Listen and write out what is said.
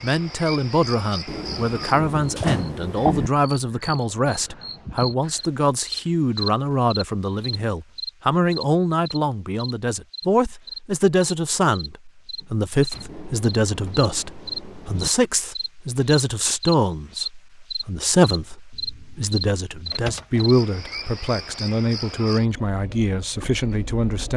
Men tell in Bodrahan, where the caravans end and all the drivers of the camels rest, how once the gods hewed Ranarada from the living hill, hammering all night long beyond the desert. 4th is the desert of sand, and the 5th is the desert of dust, and the 6th is the desert of stones, and the 7th is the desert of desert. Bewildered, perplexed, and unable to arrange my ideas sufficiently to understand